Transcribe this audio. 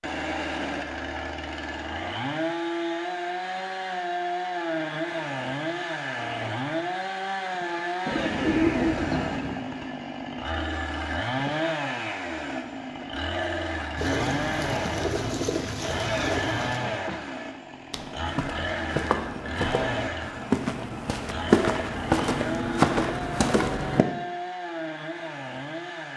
(no speech)